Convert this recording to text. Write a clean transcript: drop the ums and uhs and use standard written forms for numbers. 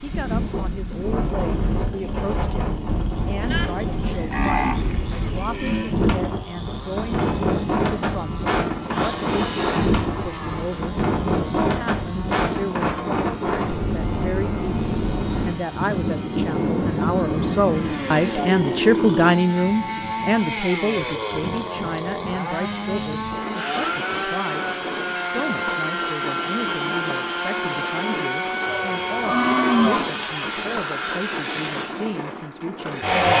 He got up on his old legs as we approached him, and tried to show fight by dropping his head and throwing his horns to the front, but we quickly pushed him over, and it so happened that there was choir practice that very evening, and that I was at the chapel an hour or so, and the cheerful dining room and the table with its dainty china and bright silver was such a surprise, so much nicer than anything we had expected to find here, and all so different from the terrible places we had seen since reaching Paris.